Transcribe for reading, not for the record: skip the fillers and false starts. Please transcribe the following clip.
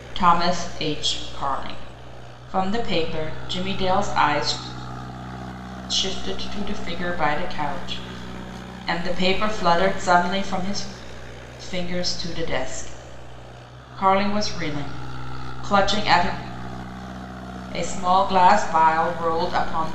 Thomas H. Parling. From the paper, Jimmie Dale's eyes shifted to the figure by the couch, and the paper fluttered suddenly from his fingers to the desk. Parling was reeling, clutching at a small glass vial rolled upon